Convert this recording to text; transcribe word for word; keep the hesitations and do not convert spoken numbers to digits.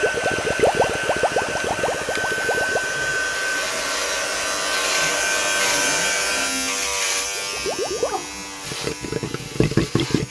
(no speech)